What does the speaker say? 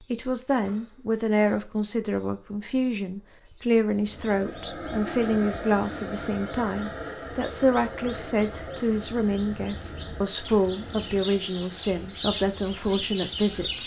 It was then, with an air of considerable confusion, clearing his throat and filling his glass at the same time, that Sir Ratcliffe said to his remaining guest, was full of the original sin of that unfortunate visit.